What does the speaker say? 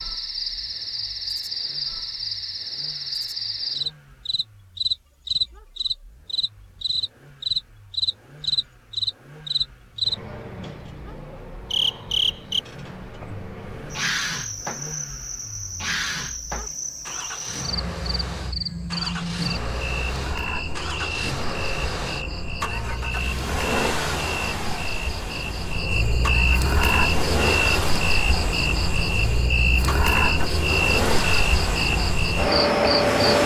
(no speech)